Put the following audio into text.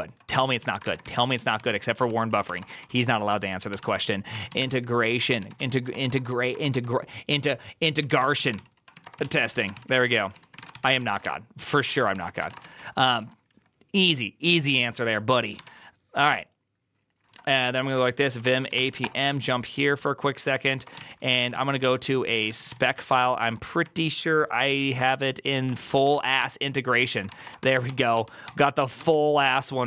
Tell me it's not good. Tell me it's not good, except for Warren buffering. He's not allowed to answer this question. Integration. Integration testing. There we go. I am not God. For sure I'm not God. Easy answer there, buddy. All right. Then I'm going to go like this, vim apm, jump here for a quick second, and I'm going to go to a spec file. I'm pretty sure I have it in full-ass integration. There we go. Got the full-ass one.